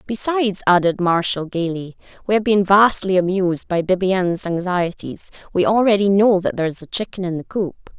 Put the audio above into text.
"Besides," added Marshall gaily, "we have been vastly amused by Bibiaine's anxieties. We already know that there's a chicken in the coop."